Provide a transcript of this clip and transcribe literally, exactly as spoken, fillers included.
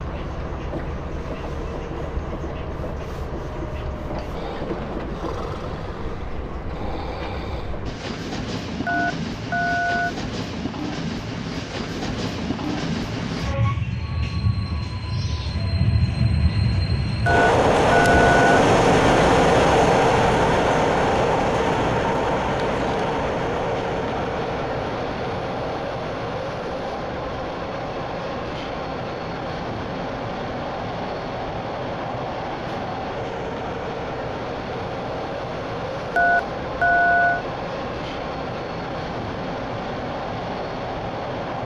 (no speech)